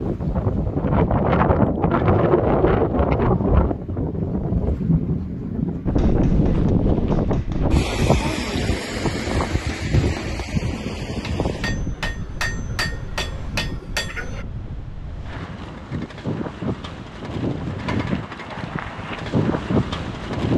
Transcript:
(no speech)